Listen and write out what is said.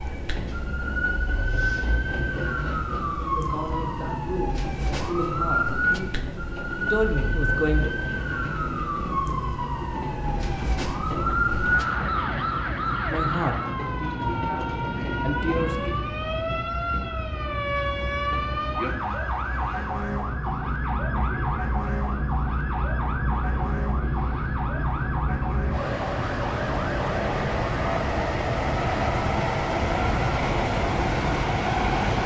Because of that rule, it was hard. He told me he was going to. My heart beat fast, and tears came.